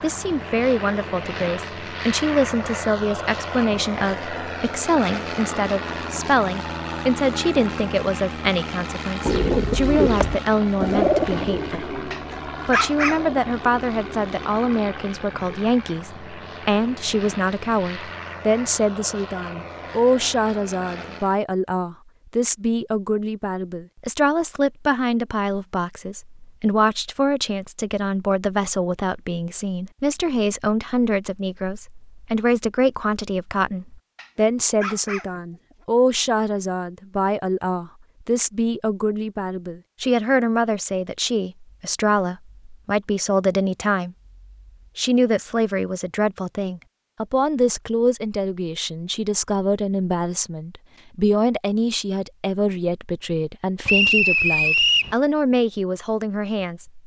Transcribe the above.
This seemed very wonderful to Grace, and she listened to Sylvia's explanation of excelling instead of spelling, and said she didn't think it was of any consequence. She realized that Eleanor meant to be hateful. But she remembered that her father had said that all Americans were called Yankees, and she was not a coward. Then said the Sultan, "O Shahrazad, by Allah, this be a goodly parable." Estrella slipped behind a pile of boxes and watched for a chance to get on board the vessel without being seen. Mr. Hayes owned hundreds of Negroes and raised a great quantity of cotton. Then said the Sultan, "O Shahrazad, by Allah, this be a goodly parable." She had heard her mother say that she, Estrella, might be sold at any time. She knew that slavery was a dreadful thing. Upon this close interrogation, she discovered an embarrassment beyond any she had ever yet betrayed, and faintly replied, "Eleanor Mayhew was holding her hands